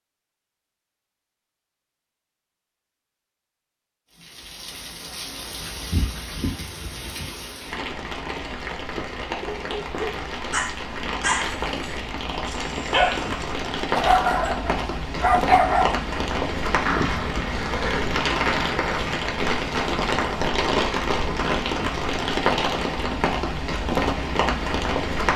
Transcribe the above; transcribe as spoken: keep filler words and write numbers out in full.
(no speech)